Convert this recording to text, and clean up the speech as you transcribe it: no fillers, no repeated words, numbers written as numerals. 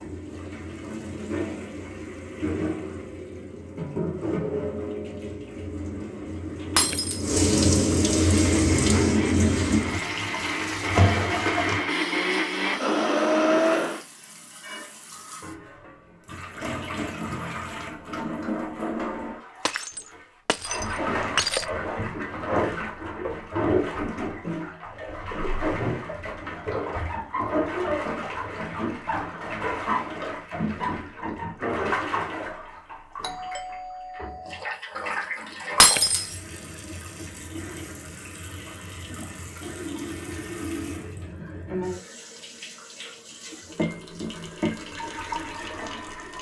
(no speech)